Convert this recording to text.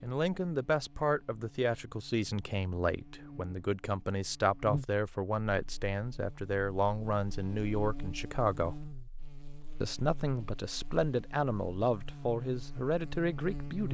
In Lincoln, the best part of the theatrical season came late, when the good companies stopped off there for one-night stands after their long runs in New York and Chicago. This nothing but a splendid animal loved for his hereditary Greek beauty.